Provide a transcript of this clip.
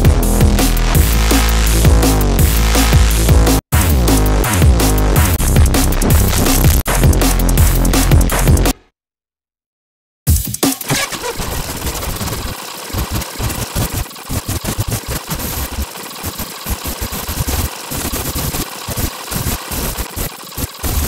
(no speech)